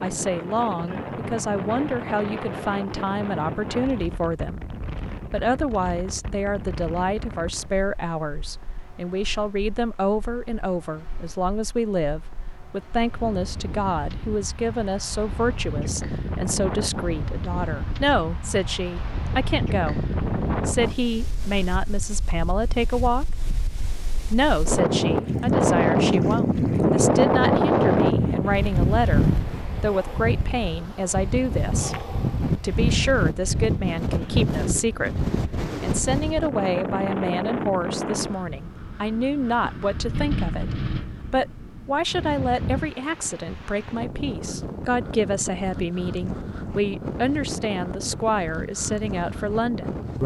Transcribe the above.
I say long because I wonder how you could find time and opportunity for them. But otherwise, they are the delight of our spare hours, and we shall read them over and over as long as we live, with thankfulness to God, who has given us so virtuous and so discreet a daughter." "No," said she, "I can't go." Said he, "May not Mrs. Pamela take a walk?" "No," said she, "I desire she won't." This did not hinder me in writing a letter, though with great pain, as I do this. To be sure, this good man can keep no secret, and sending it away by a man and horse this morning, I knew not what to think of it. But why should I let every accident break my peace? God give us a happy meeting. We understand the squire is setting out for London.